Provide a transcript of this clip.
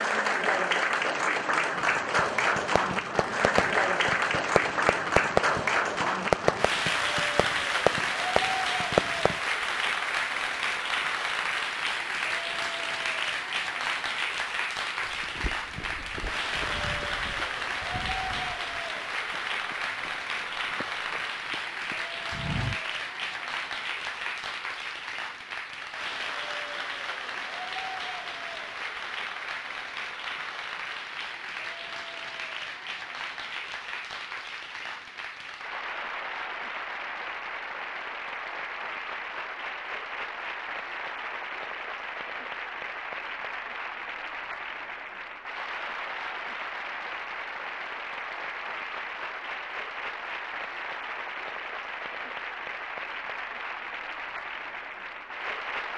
(no speech)